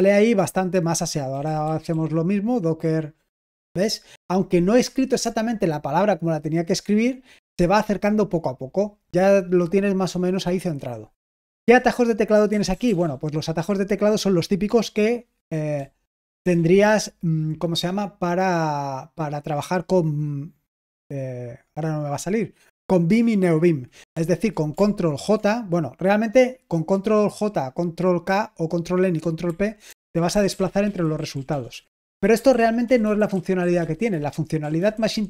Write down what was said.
ahí bastante más aseado. Ahora hacemos lo mismo, docker, ¿ves? Aunque no he escrito exactamente la palabra como la tenía que escribir, se va acercando poco a poco. Ya lo tienes más o menos ahí centrado. ¿Qué atajos de teclado tienes aquí? Bueno, pues los atajos de teclado son los típicos que tendrías, ¿cómo se llama? Para trabajar con... ahora no me va a salir. Con Vim y NeoVim. Es decir, con Control J. Bueno, realmente con Control J, Control K o Control N y Control P te vas a desplazar entre los resultados. Pero esto realmente no es la funcionalidad que tiene. La funcionalidad más